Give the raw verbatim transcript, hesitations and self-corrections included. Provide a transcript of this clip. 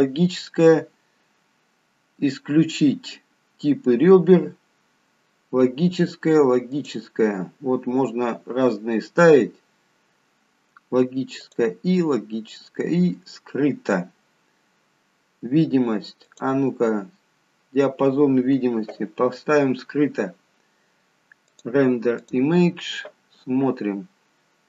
Логическое исключить типы ребер. Логическое, логическое. Вот можно разные ставить. Логическое и логическое и скрыто. Видимость. А ну-ка, диапазон видимости. Поставим скрыто. Render image. Смотрим.